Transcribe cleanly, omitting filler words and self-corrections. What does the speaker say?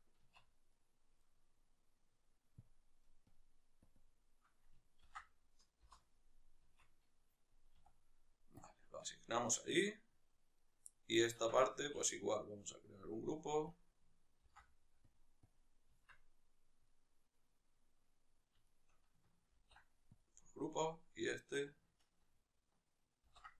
Vale, lo asignamos ahí. Y esta parte, pues igual, vamos a crear un grupo. Y este